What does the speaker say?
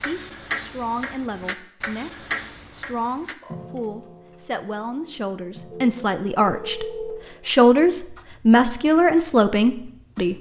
Feet strong and level. Neck strong, full, set well on the shoulders, and slightly arched. Shoulders muscular and sloping.